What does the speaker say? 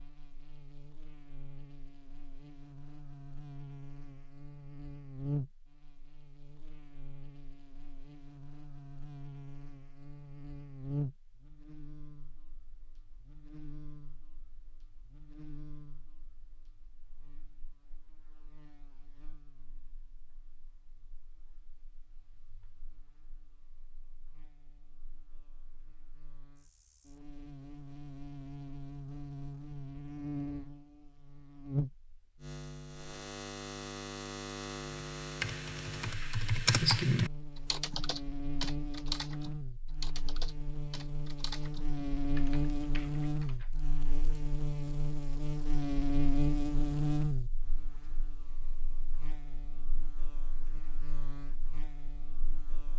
(no speech)